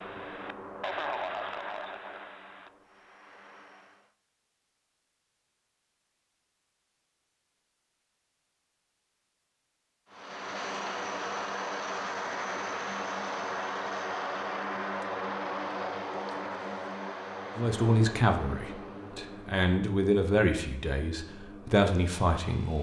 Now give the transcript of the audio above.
Almost all his cavalry, and within a very few days, without any fighting or